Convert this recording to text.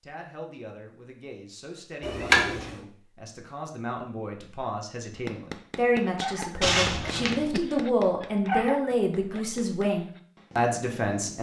Tad held the other with a gaze so steady and unflinching as to cause the mountain boy to pause hesitatingly. Very much disappointed, she lifted the wool, and there lay the goose's wing. Tad's defense